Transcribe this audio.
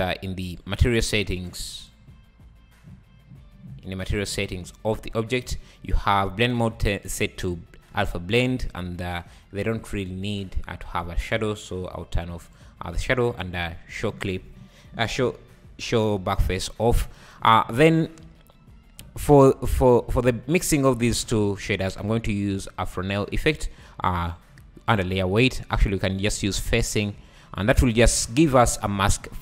in the material settings. In the material settings of the object, you have blend mode set to alpha blend, and they don't really need to have a shadow, so I'll turn off the shadow and show clip, show backface off. Then for the mixing of these two shaders, I'm going to use a Fresnel effect under layer weight. Actually, we can just use facing, and that will just give us a mask